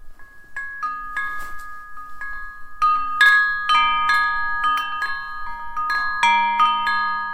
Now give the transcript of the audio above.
(no speech)